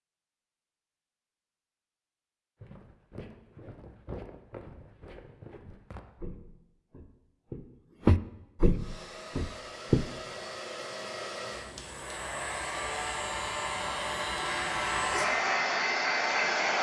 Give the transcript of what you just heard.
(no speech)